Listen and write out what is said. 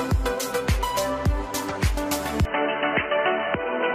(no speech)